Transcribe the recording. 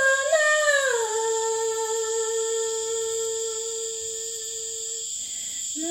(no speech)